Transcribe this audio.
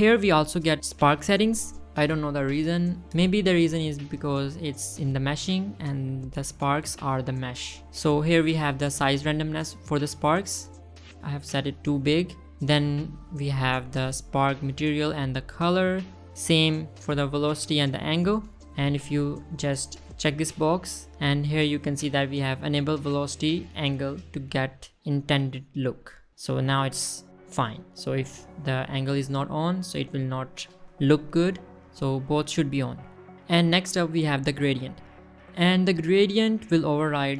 Here we also get spark settings. I don't know the reason. Maybe the reason is because it's in the meshing and the sparks are the mesh. So here we have the size randomness for the sparks. I have set it too big. Then we have the spark material and the color. Same for the velocity and the angle. And if you just check this box, and here you can see that we have enable velocity angle to get intended look. So now it's fine. So if the angle is not on, so it will not look good. So both should be on. And next up we have the gradient, and the gradient will override